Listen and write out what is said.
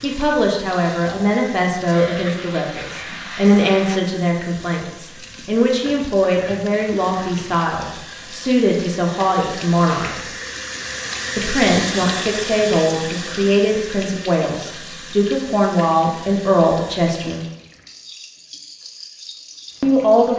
He published, however, a manifesto against the rebels and an answer to their complaints, in which he employed a very lofty style, suited to so haughty a monarch. The prince, not 6 days old, was created Prince of Wales, Duke of Cornwall, and Earl of Chester. He knew all the